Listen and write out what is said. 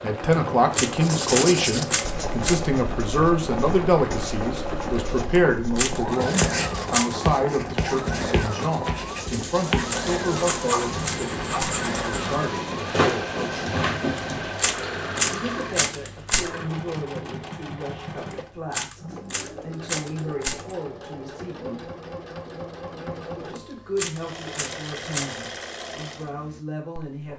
At 10 o'clock, the king's collation, consisting of preserves and other delicacies, was prepared in the little room on the side of the Church of St. Jean, in front of the silver buffet of the city, which was guarded with 4 coachmen. Isabella appeared in the doorway with 2 rush-covered flasks, and Tony hurried forward to receive them. Just a good, healthy outdoor tan, his brows level and heavy